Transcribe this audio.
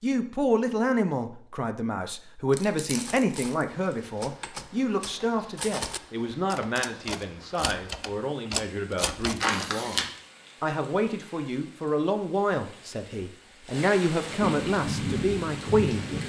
"You poor little animal," cried the mouse, who had never seen anything like her before. "You look starved to death." It was not a manatee of any size, for it only measured about 3 feet long. "I have waited for you for a long while," said he, "and now you have come at last to be my queen.